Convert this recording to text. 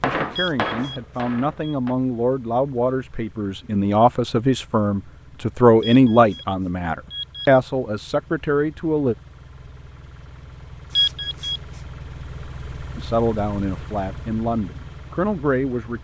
Mr. Carrington had found nothing among Lord Loudwater's papers in the office of his firm to throw any light on the matter. Castle as secretary to a living. Settled down in a flat in London. Colonel Grey was